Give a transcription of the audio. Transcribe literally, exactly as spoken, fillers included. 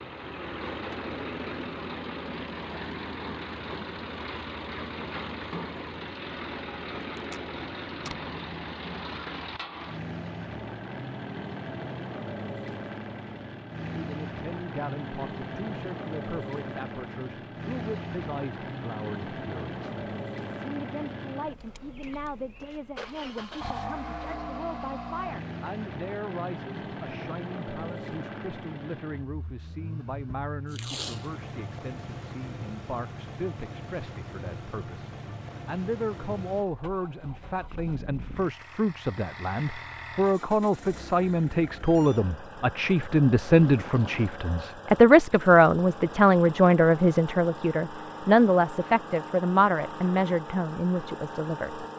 Even his ten-gallon pot with two circular perforated apertures through which his eyes glowered furiously. Sinned against the light, and even now the day is at hand when he shall come to judge the world by fire. And there rises a shining palace whose crystal glittering roof is seen by mariners who traverse the extensive sea in barks built expressly for that purpose. And thither come all herds and fatlings and first fruits of that land, for O'Connell Fitzsimon takes toll of them, a chieftain descended from chieftains. At the risk of her own was the telling rejoinder of his interlocutor, none the less effective for the moderate and measured tone in which it was delivered.